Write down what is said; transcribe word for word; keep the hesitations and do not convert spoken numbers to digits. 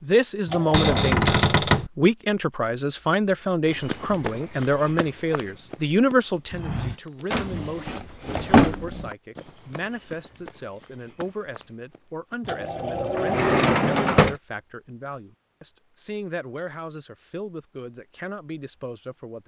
This is the moment of danger. Weak enterprises find their foundations crumbling, and there are many failures. The universal tendency to rhythm and motion, material or psychic, manifests itself in an overestimate or underestimate of rent or every other factor in value. Seeing that warehouses are filled with goods that cannot be disposed of for what